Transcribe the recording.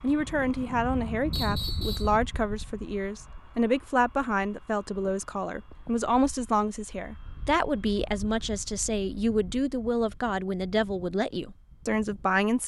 When he returned, he had on a hairy cap with large covers for the ears and a big flap behind that fell to below his collar and was almost as long as his hair. That would be as much as to say you would do the will of God when the devil would let you. Concerns of buying and